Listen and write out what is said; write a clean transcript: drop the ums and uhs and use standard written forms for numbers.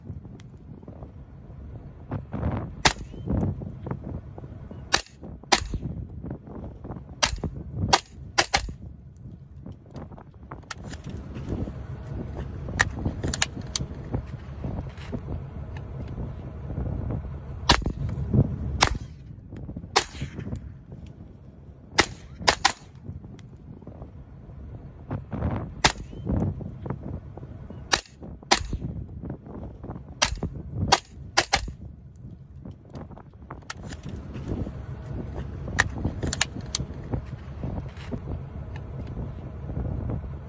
(no speech)